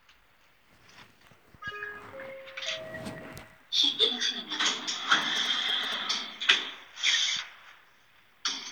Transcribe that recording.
(no speech)